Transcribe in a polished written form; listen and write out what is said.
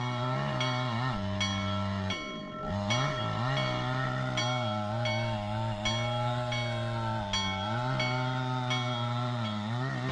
(no speech)